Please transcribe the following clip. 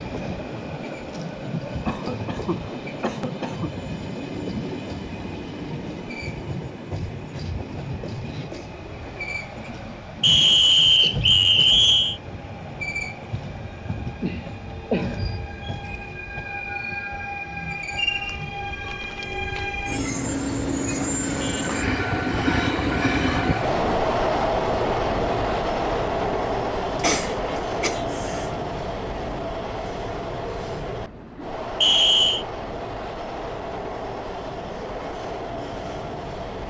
(no speech)